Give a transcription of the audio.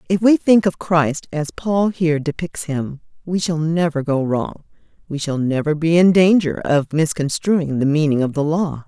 If we think of Christ as Paul here depicts him, we shall never go wrong. We shall never be in danger of misconstruing the meaning of the law.